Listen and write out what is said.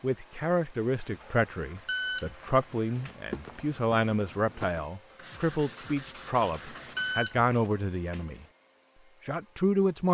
With characteristic treachery, the truckling and pusillanimous reptile, crippled speech trollop, had gone over to the enemy. Shot true to its mark.